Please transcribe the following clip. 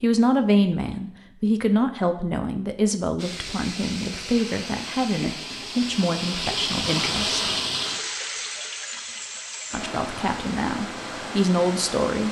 He was not a vain man, but he could not help knowing that Isabel looked upon him with favor that had in it much more than professional interest. Much about the captain now. He's an old story.